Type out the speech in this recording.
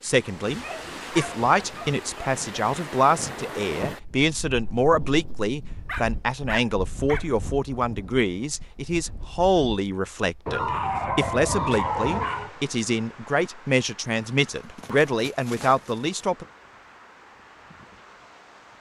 Secondly, if light in its passage out of glass into air be incident more obliquely than at an angle of 40 or 41 degrees, it is wholly reflected. If less obliquely, it is in great measure transmitted, readily and without the least